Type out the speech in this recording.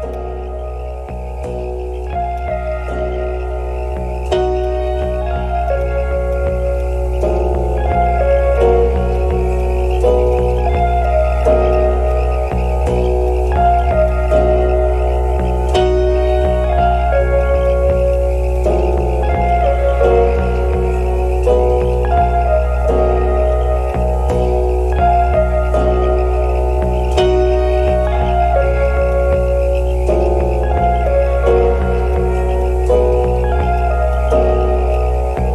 (no speech)